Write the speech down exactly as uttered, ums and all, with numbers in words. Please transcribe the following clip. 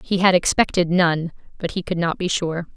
He had expected none, but he could not be sure.